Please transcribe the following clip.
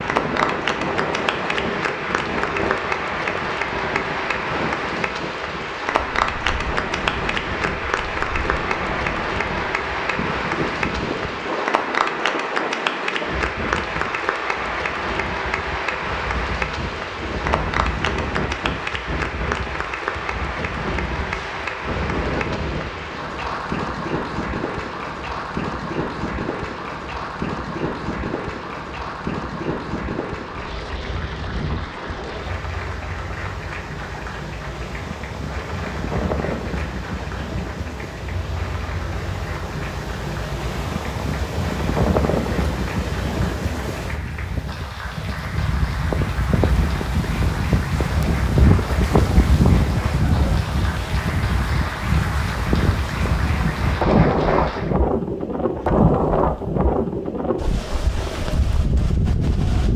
(no speech)